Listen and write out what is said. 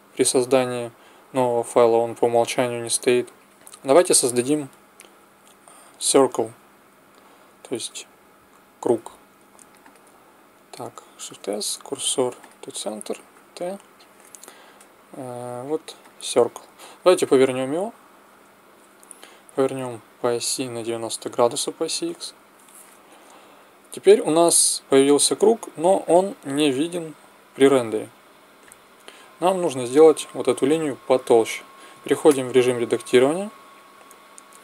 при создании нового файла, он по умолчанию не стоит. Давайте создадим circle, то есть круг. Так, Shift-S, курсор to center, T. Вот circle. Давайте повернем его. Повернем по оси на 90 градусов по оси X. Теперь у нас появился круг, но он не виден при рендере. Нам нужно сделать вот эту линию потолще. Переходим в режим редактирования.